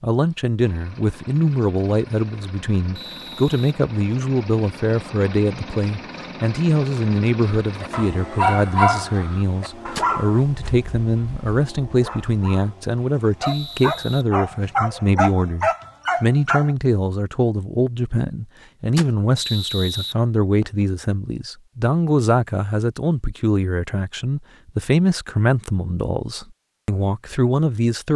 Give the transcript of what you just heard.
A lunch and dinner, with innumerable light edibles between, go to make up the usual bill of fare for a day at the play, and tea houses in the neighborhood of the theater provide the necessary meals, a room to take them in, a resting place between the acts, and whatever tea, cakes, and other refreshments may be ordered. Many charming tales are told of old Japan, and even Western stories have found their way to these assemblies. Dangozaka has its own peculiar attraction, the famous chrysanthemum dolls. Walk through one of these